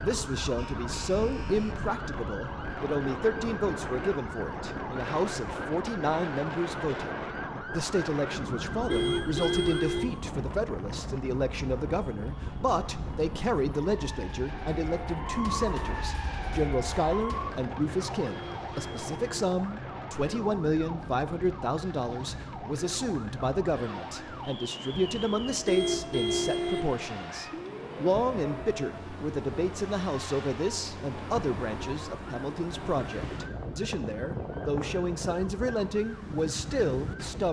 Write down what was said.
This was shown to be so impracticable that only 13 votes were given for it, in a House of 49 members voting. The state elections which followed resulted in defeat for the Federalists in the election of the governor, but they carried the legislature and elected 2 senators, General Schuyler and Rufus King. A specific sum, $21,500,000, was assumed by the government and distributed among the states in set proportions. Long and bitter were the debates in the House over this and other branches of Hamilton's project. Opposition there, though showing signs of relenting, was still stubborn.